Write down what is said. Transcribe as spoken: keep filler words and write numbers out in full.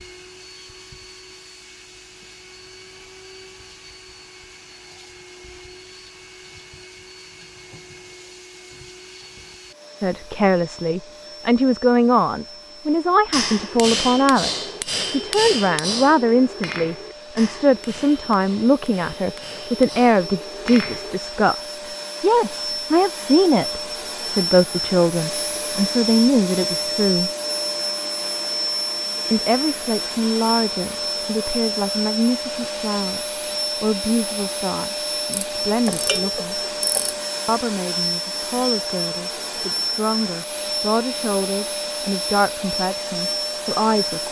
carelessly, and he was going on, when his eye happened to fall upon Alice. He turned round rather instantly, and stood for some time looking at her with an air of the deepest disgust. "Yes, I have seen it," said both the children, and so they knew that it was true. And every flake seemed larger, and appeared like a magnificent flower, or a beautiful star, and splendid to look at. The Robber Maiden was as tall as Gerda, but stronger, broader shouldered, and of dark complexion. Her eyes were